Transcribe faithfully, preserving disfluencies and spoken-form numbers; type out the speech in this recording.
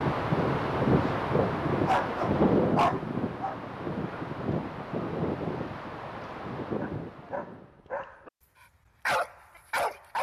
(no speech)